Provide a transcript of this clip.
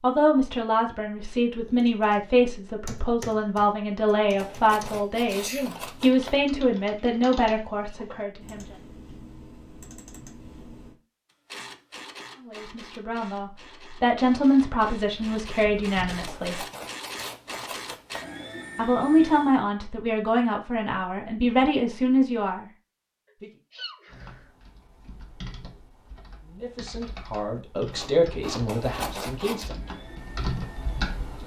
Although Mr. Losberne received with many wry faces the proposal involving a delay of 5 whole days, he was fain to admit that no better course occurred to him. Mr. Brownlow, that gentleman's proposition was carried unanimously. I will only tell my aunt that we are going out for an hour, and be ready as soon as you are. Magnificent carved oak staircase in one of the houses in Kingston.